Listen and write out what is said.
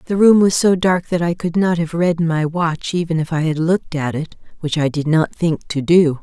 The room was so dark that I could not have read my watch even if I had looked at it, which I did not think to do.